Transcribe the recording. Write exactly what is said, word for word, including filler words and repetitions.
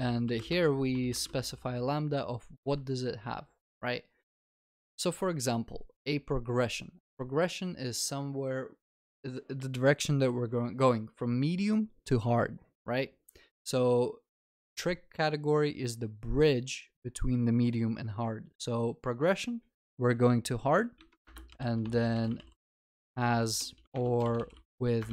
And here we specify a lambda of what does it have, right? So for example, a progression. Progression is somewhere, the direction that we're going, going from medium to hard, right? So trick category is the bridge between the medium and hard. So progression, we're going to hard, and then as or with